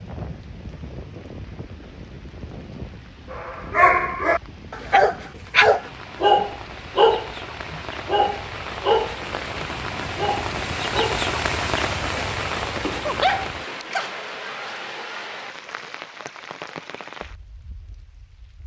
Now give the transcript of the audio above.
(no speech)